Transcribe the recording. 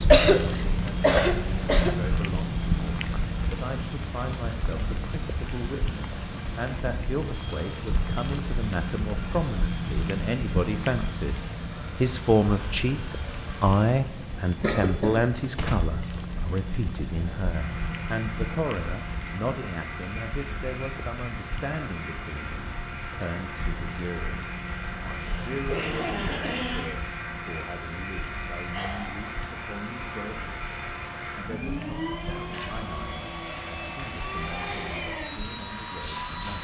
I should find myself the principal witness, and that Gilverthwaite would come into the matter more prominently than anybody fancied. His form of cheek, eye, and temple, and his colour are repeated in her, and the coroner, nodding at him as if there was some understanding between them, turned to the jury. Jury for having lived so many weeks upon his birth, and there was not a doubt in my mind that he was the man who I had seen on the road tonight.